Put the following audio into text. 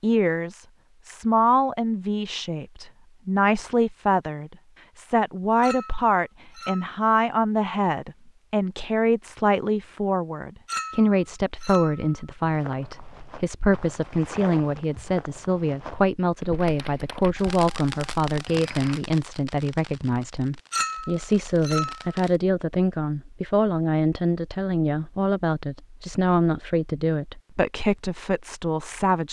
Ears small and V-shaped, nicely feathered, set wide apart and high on the head, and carried slightly forward. Kinraid stepped forward into the firelight. His purpose of concealing what he had said to Sylvia quite melted away by the cordial welcome her father gave him the instant that he recognized him. You see, Sylvie, I've had a deal to think on. Before long I intended telling you all about it. Just now I'm not free to do it. But kicked a footstool savagely